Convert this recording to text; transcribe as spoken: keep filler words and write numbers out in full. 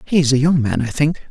He's a young man, I think.